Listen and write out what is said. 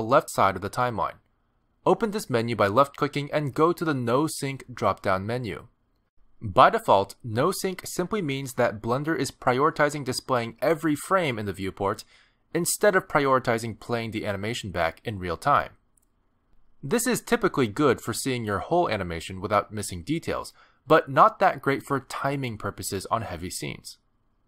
the left side of the timeline. Open this menu by left-clicking and go to the No Sync drop-down menu. By default, No Sync simply means that Blender is prioritizing displaying every frame in the viewport instead of prioritizing playing the animation back in real time. This is typically good for seeing your whole animation without missing details, but not that great for timing purposes on heavy scenes.